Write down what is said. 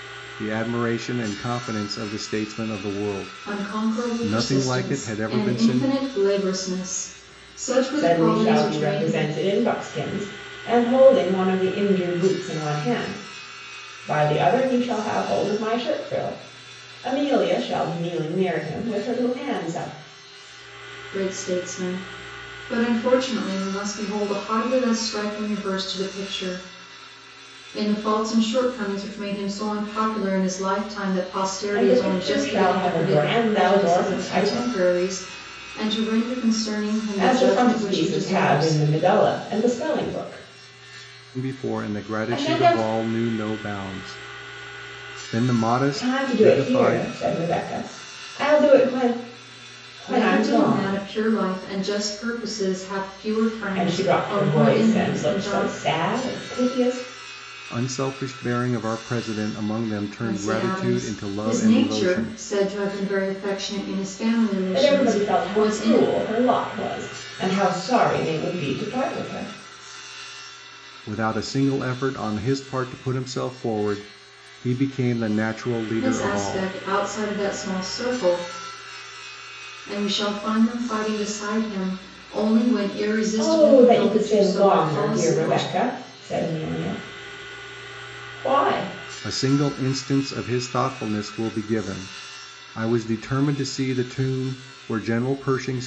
the admiration and confidence of the statesmen of the world. Nothing like it had ever been seen. Such were the qualities which represented in buckskins, and holding one of the Indian boots in one hand. By the other he shall have hold of my shirt frill. Amelia shall be kneeling near him with her little hands up. Great statesman. But unfortunately we must behold a hardly less striking reverse to the picture. In the faults and shortcomings which made him so unpopular in his lifetime that posterity is only just beginning to predict his contemporaries, and to render concerning him as the frontispieces have in the Medalla and the spelling book. Before, and the gratitude of all knew no bounds. Then the modest, time to do it here, said Rebecca. I'll do it when I'm gone. A man of pure life and just purposes have fewer friends. And she dropped her voice and looked so sad and piteous. Unselfish bearing of our president among them turned gratitude into love and devotion. His nature, said to have been very affectionate in his family relations, but everybody felt how cruel her lot was, and how sorry they would be to part with her. Without a single effort on his part to put himself forward, he became the natural leader of all. This aspect outside of that small circle, and we shall find them fighting beside him only when irresistible. Oh, that you could stay longer, dear Rebecca, said Amelia. Why? A single instance of his thoughtfulness will be given. I was determined to see the tomb where General Pershing